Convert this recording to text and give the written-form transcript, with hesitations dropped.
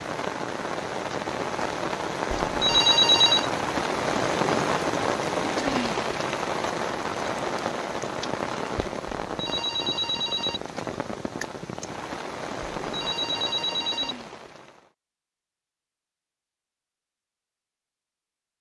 (no speech)